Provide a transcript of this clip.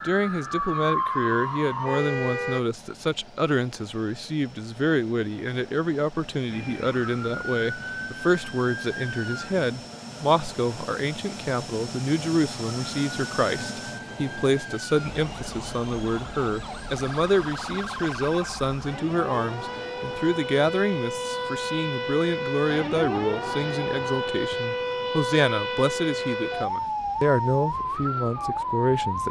During his diplomatic career, he had more than once noticed that such utterances were received as very witty, and at every opportunity he uttered in that way the first words that entered his head. Moscow, our ancient capital, the New Jerusalem, receives her Christ. He placed a sudden emphasis on the word her. As a mother receives her zealous sons into her arms, and through the gathering mists, foreseeing the brilliant glory of thy rule, sings in exultation, Hosanna, blessed is he that cometh. There are no few months' explorations